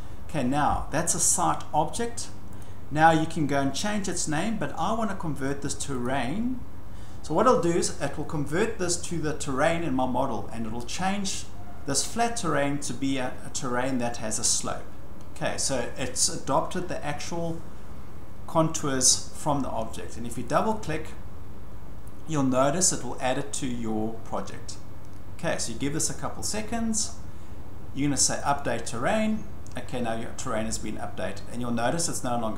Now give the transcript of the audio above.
Okay, now that's a site object. Now you can go and change its name, but I want to convert this to terrain. So what it'll do is it will convert this to the terrain in my model, and it will change this flat terrain to be a terrain that has a slope. Okay, so it's adopted the actual contours from the object, and if you double click, you'll notice it will add it to your project. Okay, so you give this a couple seconds, you're going to say update terrain. Okay, now your terrain has been updated, and you'll notice it's no longer